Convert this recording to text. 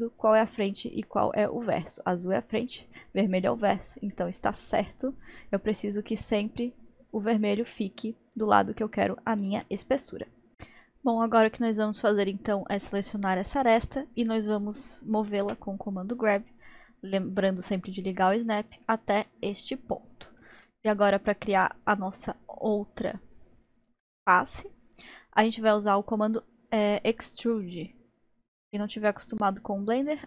qual é a frente e qual é o verso. Azul é a frente, vermelho é o verso. Então está certo, eu preciso que sempre o vermelho fique do lado que eu quero a minha espessura. Bom, agora o que nós vamos fazer então é selecionar essa aresta e nós vamos movê-la com o comando grab, lembrando sempre de ligar o snap até este ponto. E agora para criar a nossa outra face, a gente vai usar o comando extrude. Quem não estiver acostumado com o Blender,